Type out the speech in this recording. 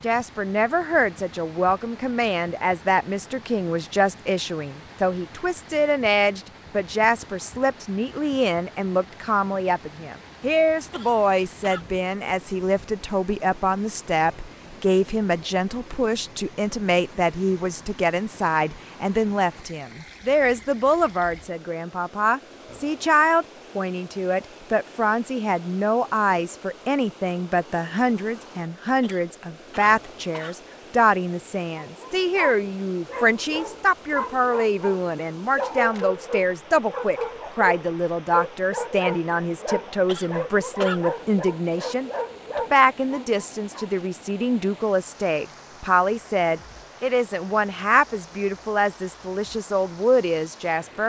Jasper never heard such a welcome command as that Mr. King was just issuing, so he twisted and edged, but Jasper slipped neatly in and looked calmly up at him. "Here's the boy," said Ben, as he lifted Toby up on the step, gave him a gentle push to intimate that he was to get inside, and then left him. "There is the boulevard," said Grandpapa. "See, child," pointing to it. But Phronsie had no eyes for anything but the hundreds and hundreds of Bath chairs dotting the sands. "See here, you Frenchy, stop your parley-vousing and march down those stairs double quick," cried the little doctor, standing on his tiptoes and bristling with indignation. Back in the distance to the receding ducal estate, Polly said, "It isn't one half as beautiful as this delicious old wood is, Jasper."